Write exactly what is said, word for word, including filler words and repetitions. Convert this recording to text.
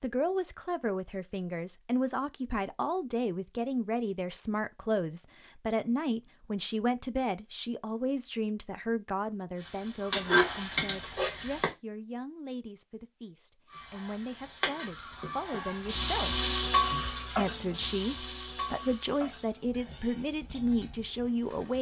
The girl was clever with her fingers and was occupied all day with getting ready their smart clothes, but at night, when she went to bed, she always dreamed that her godmother bent over her and said, "Dress your young ladies for the feast, and when they have started, follow them yourself." Answered she, "But rejoice that it is permitted to me to show you a way